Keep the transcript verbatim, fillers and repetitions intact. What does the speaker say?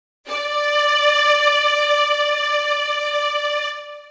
(no speech)